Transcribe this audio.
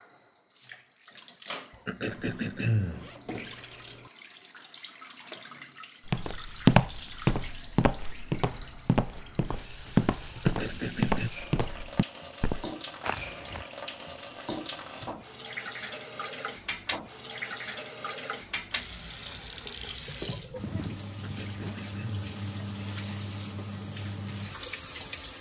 (no speech)